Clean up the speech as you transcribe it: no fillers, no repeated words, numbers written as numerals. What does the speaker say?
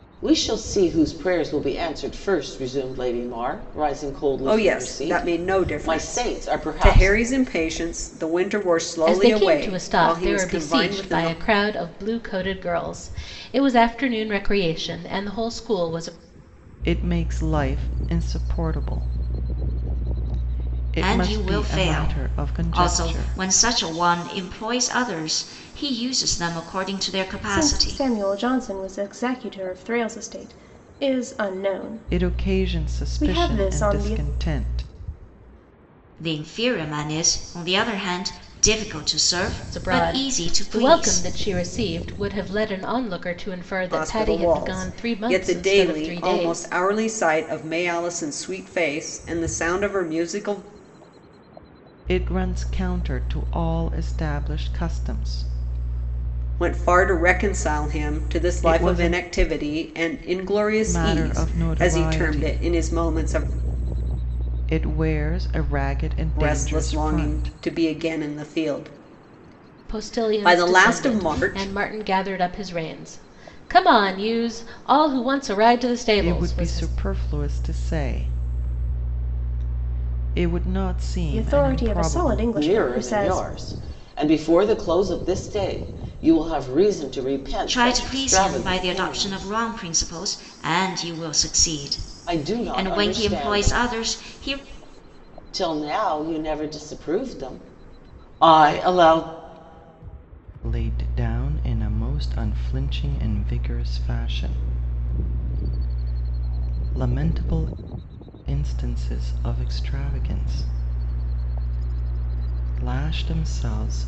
"We shall see whose prayers will be answered first," resumed Lady Mar, rising coldly from her seat. That made no difference. "My saints are perhaps..." To Harry's impatience, the winter wore slowly away. As they came to a stop, they were besieged by a crowd of blue-coated girls. It was afternoon recreation, and the whole school was... It makes life insupportable. And you will fail. Also, when such a one employs others, he uses them according to their capacity. Since Samuel Johnson was executor of Thrale's estate, is unknown. It occasions suspicion and discontent. The inferior man is, on the other hand, difficult to serve, but easy to please. The welcome that she received would have led an onlooker to infer that Patty had been gone 3 months instead of 3 days. Yet the daily, almost hourly sight of May Allison's sweet face and the sound of her musical... It runs counter to all established customs. Went far to reconcile him to this life of inactivity and inglorious ease, as he termed it in his moments of... It wears a ragged and restless longing to be again in the field. Postilions by the last of March, and Martin gathered up his reins. "Come on, yous, all who wants a ride to the stables." It would be superfluous to say. It would not seem the authority of a solid Englishman who says, yours, and before the close of this day, you will have reason to repent. Try to please him by the adoption of wrong principles, and you will succeed. I do not understand. And when he employs others, he... Till now, you never disapproved them. I allowed... Laid down in a most unflinching and vigorous fashion. Lamentable instances of extravagance lashed themselves